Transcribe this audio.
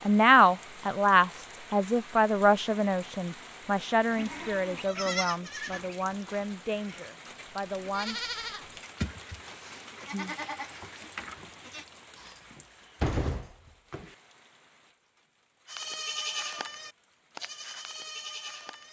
And now, at last, as if by the rush of an ocean, my shuddering spirit is overwhelmed by the one grim danger, by the one...